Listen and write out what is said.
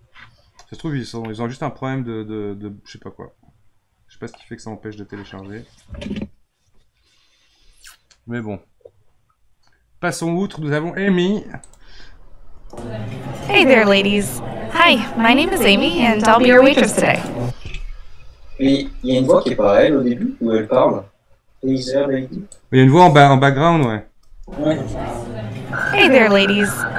Ça se trouve, ils ont juste un problème de je sais pas quoi. Je sais pas ce qui fait que ça empêche de télécharger. Mais bon. Passons outre, nous avons Amy. Hey there, ladies. Hi, my name is Amy, and I'll be your waitress today. Oui, il y a une voix qui est pas elle au début, où elle parle. Il y a une voix en background, ouais. Hey there, ladies.